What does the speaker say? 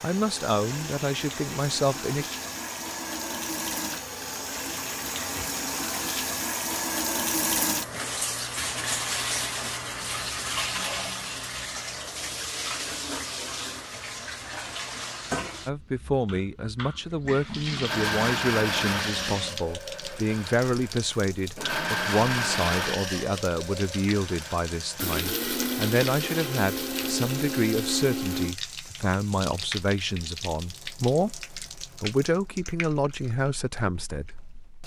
I must own that I should think myself have before me as much of the workings of your wise relations as possible, being verily persuaded that one side or the other would have yielded by this time, and then I should have had some degree of certainty to found my observations upon. More, a widow keeping a lodging-house at Hampstead.